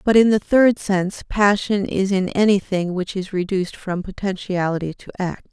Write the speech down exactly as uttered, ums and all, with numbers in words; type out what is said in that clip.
But in the third sense, passion is in anything which is reduced from potentiality to act.